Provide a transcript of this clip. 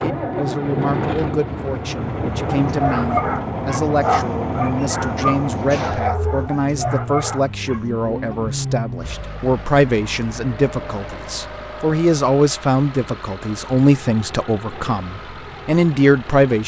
It was a remarkable good fortune which came to me as a lecturer when Mr. James Redpath organized the first lecture bureau ever established for privations and difficulties, for he has always found difficulties only things to overcome, and endeared privations